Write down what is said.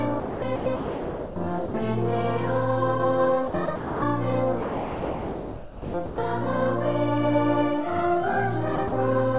(no speech)